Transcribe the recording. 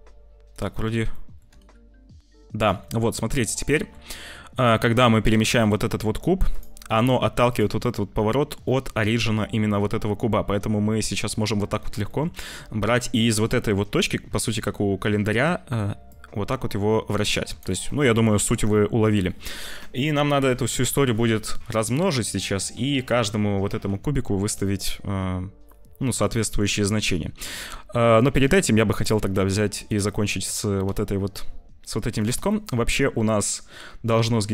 Так, вроде... Да, вот, смотрите, теперь, когда мы перемещаем вот этот вот куб, оно отталкивает вот этот вот поворот от оригина именно вот этого куба. Поэтому мы сейчас можем вот так вот легко брать и из вот этой вот точки, по сути, как у календаря, вот так вот его вращать. То есть, ну, я думаю, суть вы уловили. И нам надо эту всю историю будет размножить сейчас и каждому вот этому кубику выставить... ну, соответствующие значения. Но перед этим я бы хотел тогда взять и закончить с вот этой вот, с вот этим листком. Вообще у нас должно